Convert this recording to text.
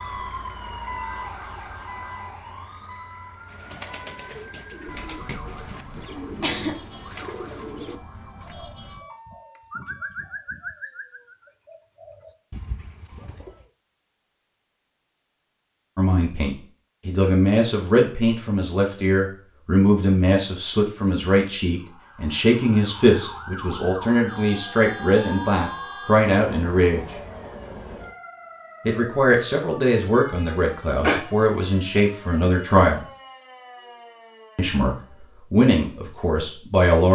Carmine paint. He dug a mass of red paint from his left ear, removed a mass of soot from his right cheek, and shaking his fist, which was alternately striped red and black, cried out in a rage. It required several days' work on the Red Cloud before it was in shape for another trial. Winning, of course, by a large